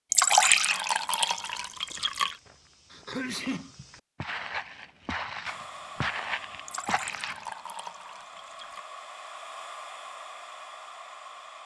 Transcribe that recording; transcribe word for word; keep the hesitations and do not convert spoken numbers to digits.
(no speech)